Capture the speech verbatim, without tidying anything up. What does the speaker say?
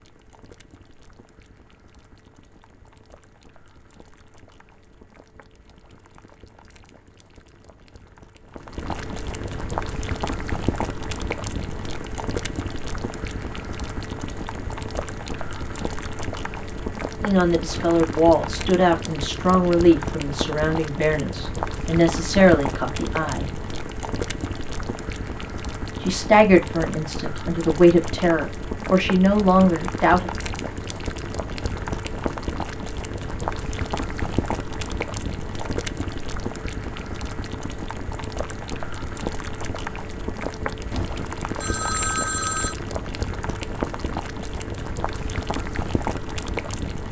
On the discolored wall stood out in strong relief from the surrounding bareness, and necessarily caught the eye. She staggered for an instant under the weight of terror, for she no longer doubted.